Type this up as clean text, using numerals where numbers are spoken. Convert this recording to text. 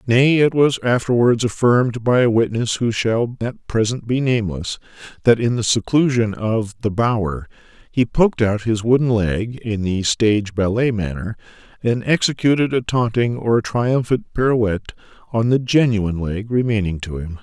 Nay, it was afterwards affirmed by a witness who shall at present be nameless, that in the seclusion of the Bower he poked out his wooden leg in the stage ballet manner, and executed a taunting or a triumphant pirouette on the genuine leg remaining to him.